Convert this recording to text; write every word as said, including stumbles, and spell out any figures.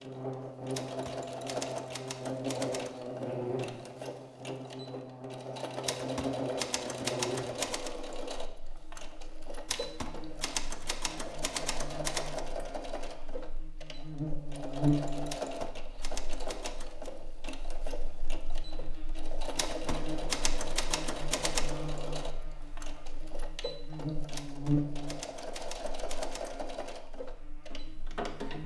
(no speech)